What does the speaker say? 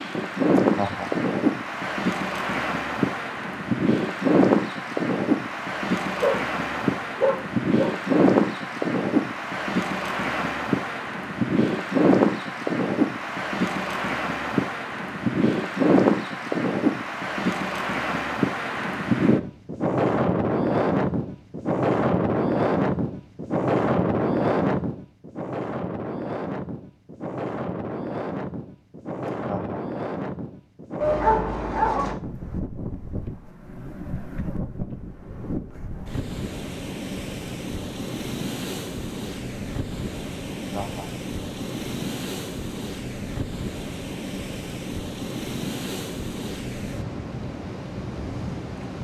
(no speech)